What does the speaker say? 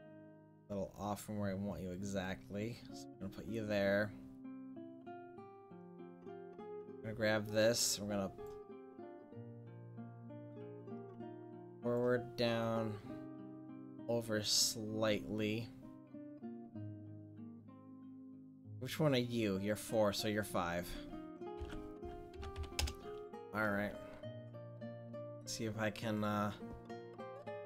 A little off from where I want you exactly. So I'm gonna put you there. I'm gonna grab this. We're gonna forward, down, over slightly. Which one are you? You're 4, so you're 5. Alright. See if I can